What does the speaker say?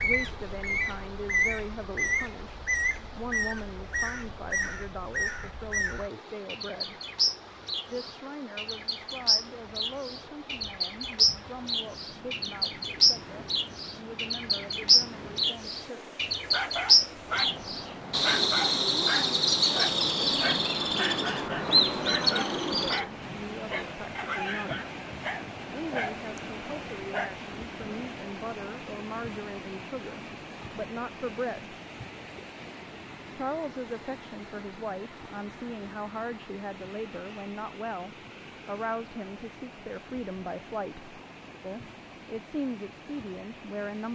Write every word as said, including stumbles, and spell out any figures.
Waste of any kind is very heavily punished. One woman was fined five hundred dollars for throwing away stale bread. This Schreiner was described as a low, chunky man with drum look, big mouth, et cetera, and was a member of the German Reformed Church. England has compulsory rations for meat and butter or margarine and sugar, but not for bread. Charles's affection for his wife, on seeing how hard she had to labor when not well, aroused him to seek their freedom by flight. It seems expedient where a number